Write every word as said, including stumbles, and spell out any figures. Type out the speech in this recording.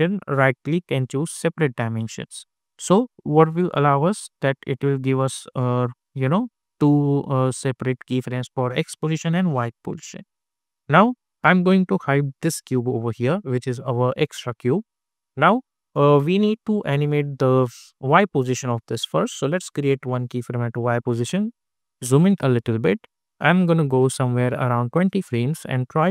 then right click and choose separate dimensions. So what will allow us that it will give us uh, you know two uh, separate keyframes for X position and Y position. Now I'm going to hide this cube over here, which is our extra cube. Now uh, we need to animate the Y position of this first. So let's create one keyframe at Y position, zoom in a little bit. I'm going to go somewhere around twenty frames and try